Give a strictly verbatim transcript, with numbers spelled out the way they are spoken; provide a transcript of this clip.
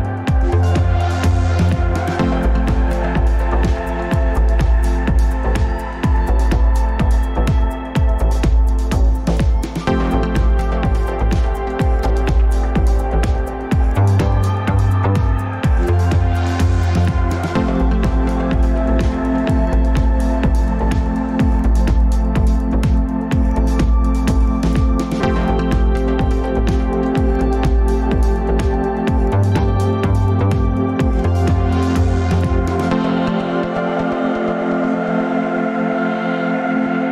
(no speech)